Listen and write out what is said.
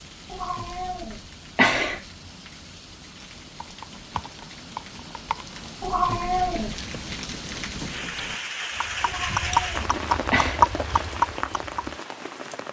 (no speech)